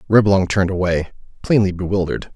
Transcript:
Reblong turned away, plainly bewildered.